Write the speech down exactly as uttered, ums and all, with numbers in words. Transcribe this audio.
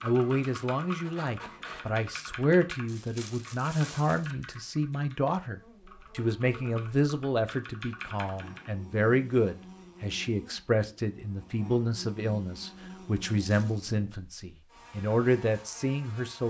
I will wait as long as you like, but I swear to you that it would not have harmed me to see my daughter." She was making a visible effort to be calm and very good, as she expressed it, in the feebleness of illness which resembles infancy, in order that seeing her so